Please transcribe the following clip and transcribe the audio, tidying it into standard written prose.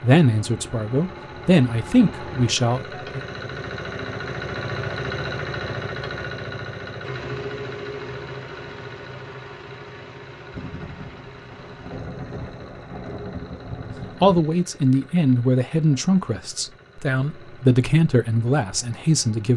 "Then," answered Spargo, "then I think we shall..." All the weights in the end where the head and trunk rests. Down the decanter and glass and hasten to give